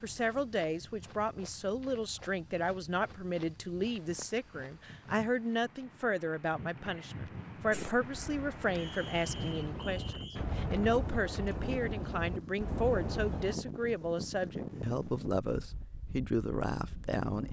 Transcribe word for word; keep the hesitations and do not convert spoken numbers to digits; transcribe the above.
For several days, which brought me so little strength that I was not permitted to leave the sick room, I heard nothing further about my punishment, for I purposely refrained from asking any questions, and no person appeared inclined to bring forward so disagreeable a subject. With the help of levers he drew the raft down